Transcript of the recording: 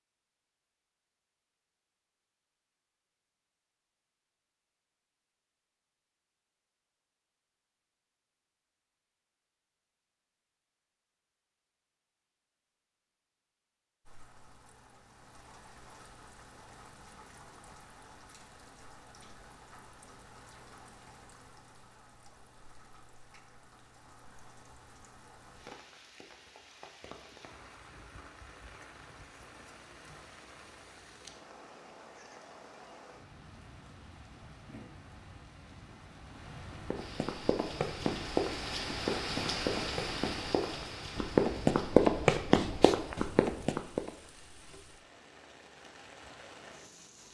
(no speech)